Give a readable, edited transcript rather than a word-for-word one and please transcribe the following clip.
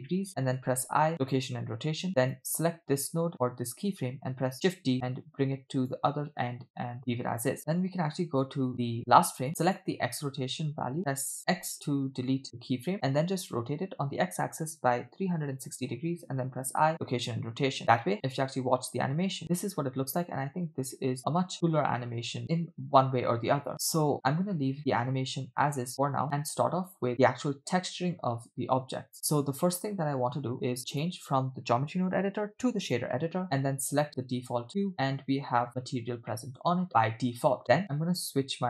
degrees and then press I, location and rotation. Then select this node or this keyframe and press Shift D and bring it to the other end and leave it as is. Then we can actually go to the last frame, select the X rotation value, press X to delete the keyframe, and then just rotate it on the X axis by 360 degrees and then press I, location and rotation. That way, if you actually watch the animation, this is what it looks like, and I think this is a much cooler animation in one way or the other. So I'm going to leave the animation as is for now and start off with the actual texturing of the objects. So the first thing that I want to do is change from the geometry node editor to the shader editor and then select the default view, and we have material present on it by default. Then I'm going to switch my